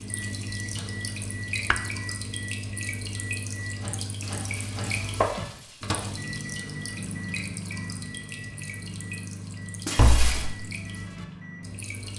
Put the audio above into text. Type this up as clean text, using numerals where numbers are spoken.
(no speech)